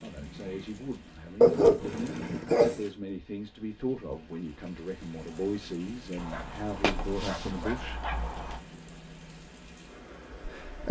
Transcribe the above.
I don't say as you would. There's many things to be thought of when you come to reckon what a boy sees and how he's brought up in the bush.